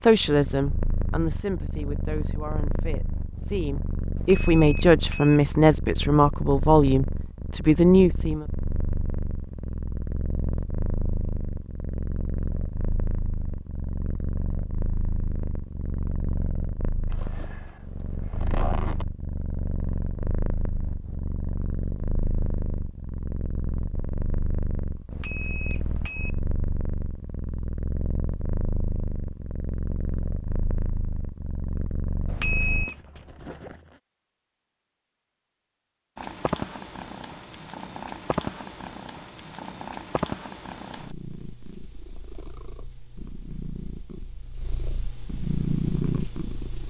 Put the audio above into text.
Socialism, and the sympathy with those who are unfit, seem, if we may judge from Miss Nesbit's remarkable volume, to be the new theme of